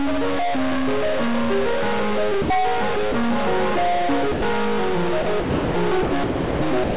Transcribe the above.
(no speech)